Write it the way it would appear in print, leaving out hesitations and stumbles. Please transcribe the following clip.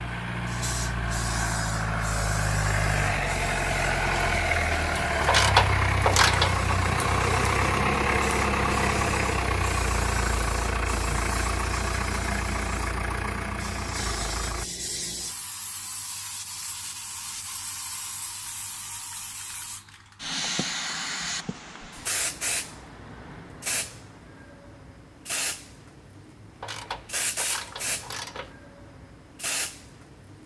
(no speech)